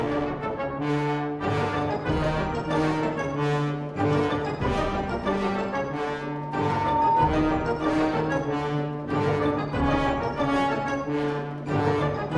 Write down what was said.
(no speech)